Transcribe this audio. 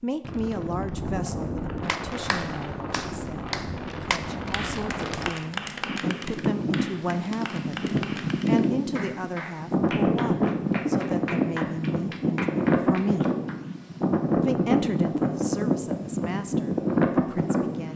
"Make me a large vessel with a partition around it," she said. "Catch all sorts of game and put them into one half of it, and into the other half pour water, so that there may be meat and drink for me." Having entered into the service of his master, the Prince began